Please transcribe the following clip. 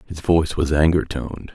His voice was anger-toned.